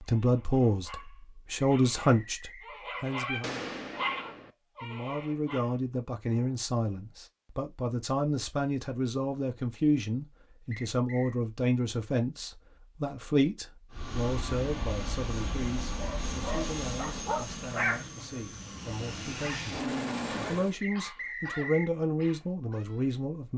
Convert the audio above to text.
and Blood paused, shoulders hunched, hands behind him, and mildly regarded the buccaneer in silence. But by the time the Spaniards had resolved their confusion into some order of dangerous offence, that fleet, well served by a southerly breeze, was through the narrows and down out to sea, for mortification. Emotions which will render unreasonable the most reasonable of